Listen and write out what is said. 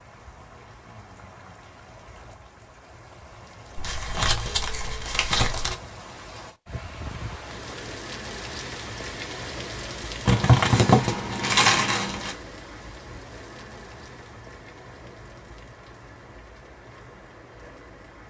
(no speech)